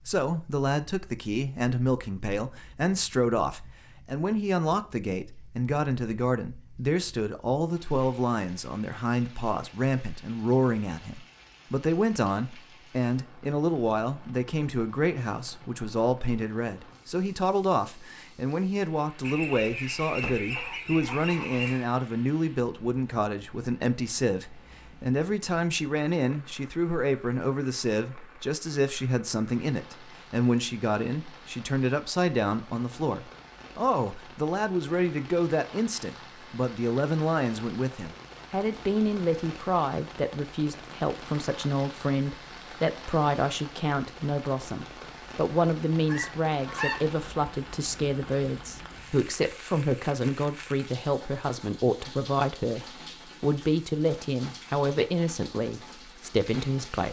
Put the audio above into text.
So the lad took the key and a milking pail and strode off, and when he unlocked the gate and got into the garden, there stood all the 12 lions on their hind paws, rampant and roaring at him. But they went on, and in a little while they came to a great house which was all painted red. So he toddled off, and when he had walked a little way he saw a goody who was running in and out of a newly built wooden cottage with an empty sieve, and every time she ran in she threw her apron over the sieve just as if she had something in it, and when she got in she turned it upside down on the floor. Oh, the lad was ready to go that instant, but the 11 lions went with him. Had it been in Letty pride that refused help from such an old friend, that pride I should count no blossom, but one of the meanest rags that ever fluttered to scare the birds, who, except from her cousin Godfrey the help her husband ought to provide her, would be to let him, however innocently, step into his place.